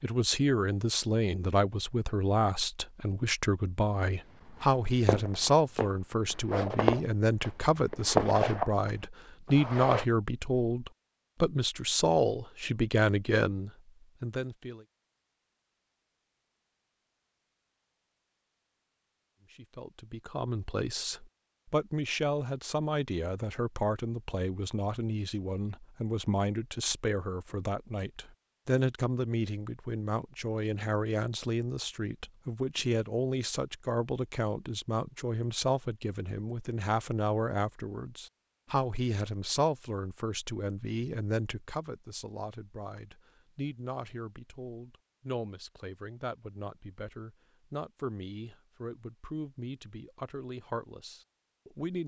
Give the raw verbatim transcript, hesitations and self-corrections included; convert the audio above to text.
It was here in this lane that I was with her last, and wished her good bye. How he had himself learned first to envy, and then to covet this allotted bride, need not here be told. "But, Mister Saul," she began again, and then feeling she felt to be commonplace. But Michel had some idea that her part in the play was not an easy one, and was minded to spare her for that night. Then had come the meeting between Mountjoy and Harry Annesley in the street, of which he had only such garbled account as Mountjoy himself had given him within half an hour afterwards. How he had himself learned first to envy, and then to covet this allotted bride, need not here be told. No, Miss Clavering, that would not be better. Not for me, for it would prove me to be utterly heartless. We need